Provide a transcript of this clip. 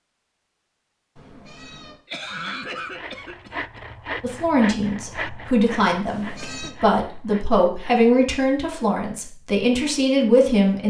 The Florentines, who declined them. But the Pope, having returned to Florence, they interceded with him in